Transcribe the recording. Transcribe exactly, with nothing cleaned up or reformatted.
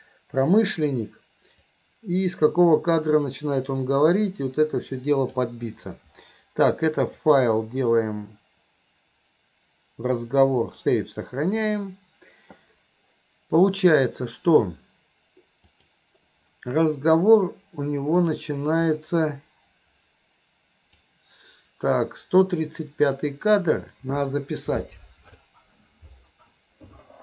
промышленник. И из какого кадра начинает он говорить, и вот это все дело подбиться. Так, это файл делаем в разговор, сейв сохраняем. Получается, что разговор у него начинается с, так, сто тридцать пятый кадр, надо записать.